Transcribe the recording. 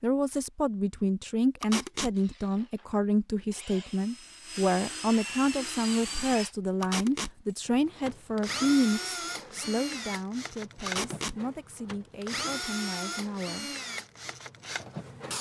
There was a spot between Tring and Paddington, according to his statement, where, on account of some repairs to the line, the train had for a few minutes slowed down to a pace not exceeding 8 or 10 miles an hour.